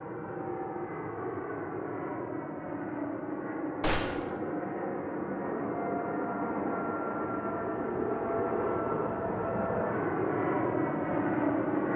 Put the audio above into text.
(no speech)